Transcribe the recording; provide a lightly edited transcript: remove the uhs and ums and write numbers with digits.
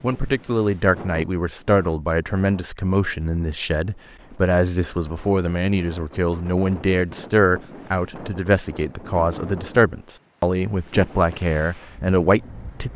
One particularly dark night we were startled by a tremendous commotion in this shed, but as this was before the man-eaters were killed, no one dared stir out to investigate the cause of the disturbance. Molly, with jet-black hair and a white